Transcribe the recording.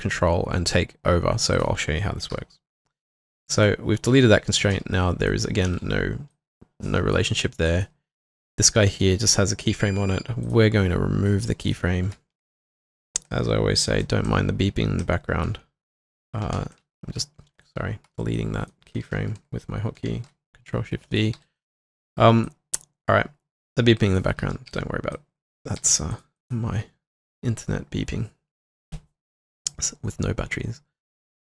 control and take over. So I'll show you how this works. So we've deleted that constraint. Now there is again no relationship there. This guy here just has a keyframe on it. We're going to remove the keyframe. As I always say, don't mind the beeping in the background. I'm just, sorry, deleting that keyframe with my hotkey, Control-Shift-V. All right, the beeping in the background, don't worry about it. That's my internet beeping with no batteries.